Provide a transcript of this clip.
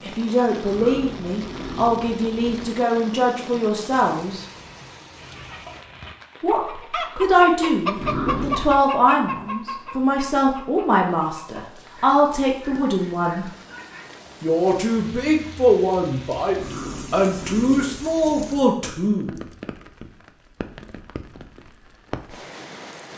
If you don't believe me, I'll give you leave to go and judge for yourselves. What could I do with the 12 iron ones for myself or my master? I'll take the wooden one. You're too big for one bite, and too small for 2.